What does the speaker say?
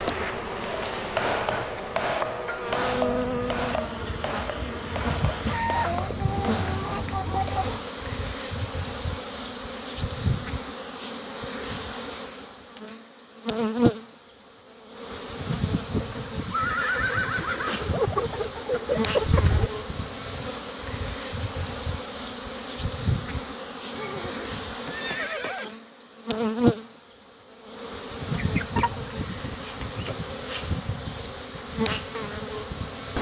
(no speech)